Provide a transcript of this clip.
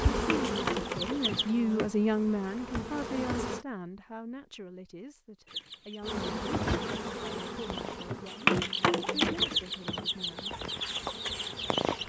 As you, as a young man, can hardly understand how natural it is that a young woman, I may call myself young, should minister to an old man.